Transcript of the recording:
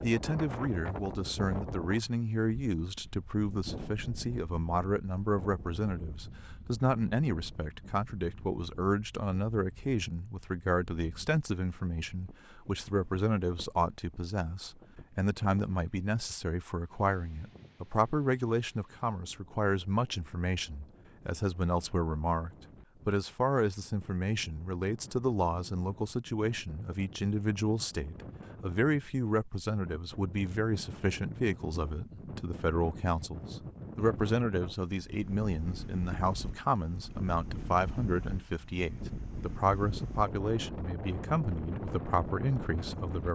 The attentive reader will discern that the reasoning here used to prove the sufficiency of a moderate number of representatives does not in any respect contradict what was urged on another occasion with regard to the extensive information which the representatives ought to possess, and the time that might be necessary for acquiring it. A proper regulation of commerce requires much information, as has been elsewhere remarked, but as far as this information relates to the laws and local situation of each individual state, a very few representatives would be very sufficient vehicles of it to the federal councils. The representatives of these 8 millions in the House of Commons amount to 558. The progress of population may be accompanied with a proper increase of the